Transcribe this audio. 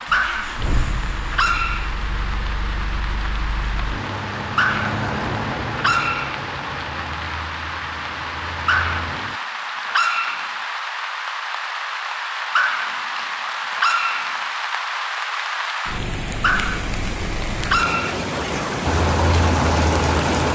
(no speech)